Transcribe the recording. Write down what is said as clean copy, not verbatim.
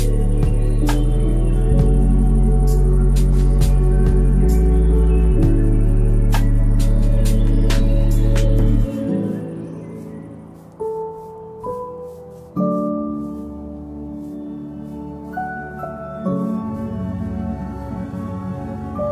(no speech)